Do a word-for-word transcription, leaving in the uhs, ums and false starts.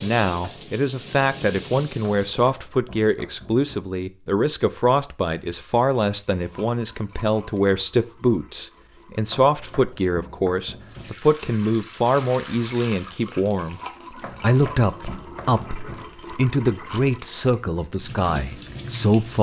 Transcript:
Now, it is a fact that if one can wear soft footgear exclusively, the risk of frostbite is far less than if one is compelled to wear stiff boots. In soft footgear, of course, the foot can move far more easily and keep warm. I looked up, up, into the great circle of the sky, so far